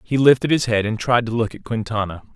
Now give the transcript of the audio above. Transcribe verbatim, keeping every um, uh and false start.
He lifted his head and tried to look at Quintana.